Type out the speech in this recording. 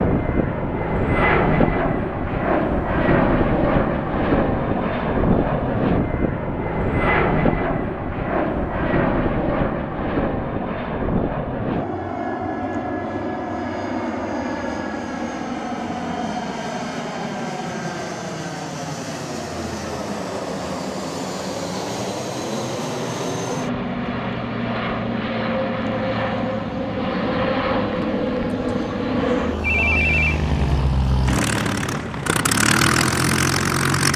(no speech)